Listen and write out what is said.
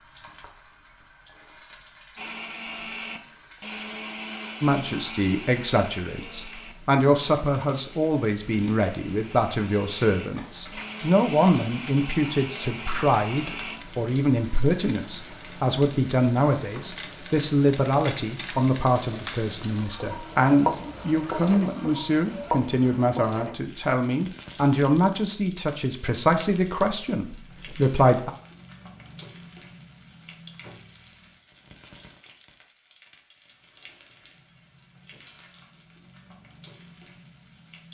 Majesty exaggerates, and your supper has always been ready with that of your servants. No one then imputed to pride, or even impertinence, as would be done nowadays, this liberality on the part of the First Minister. And you come, monsieur, continued Mazarin, to tell me, and your Majesty touches precisely the question, replied